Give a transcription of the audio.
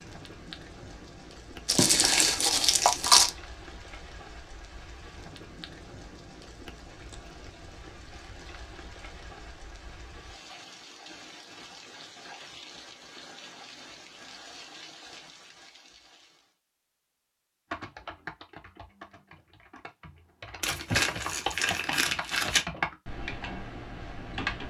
(no speech)